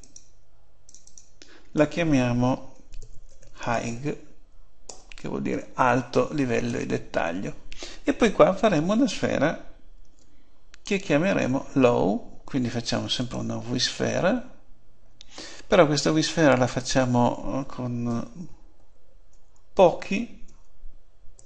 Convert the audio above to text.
la chiamiamo High, che vuol dire alto livello di dettaglio, e poi qua faremo una sfera che chiameremo Low, quindi facciamo sempre una V-sfera, però questa V-sfera la facciamo con pochi